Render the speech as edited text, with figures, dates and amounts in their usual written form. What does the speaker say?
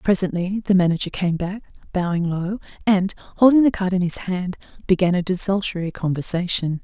Presently the manager came back, bowing low, and, holding the card in his hand, began a desultory conversation.